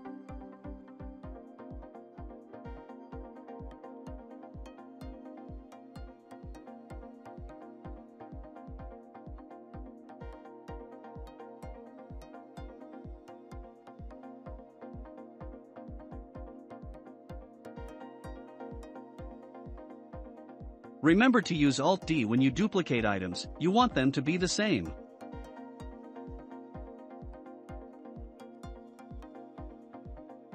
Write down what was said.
Remember to use Alt-D when you duplicate items, you want them to be the same.